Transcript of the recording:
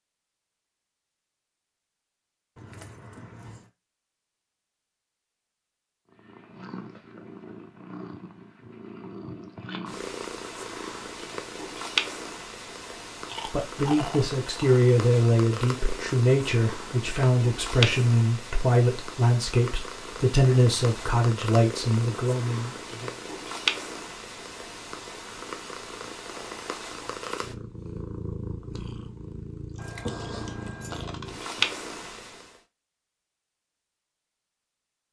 But beneath this exterior there lay a deep, true nature, which found expression in twilight landscapes, the tenderness of cottage lights and the gloaming.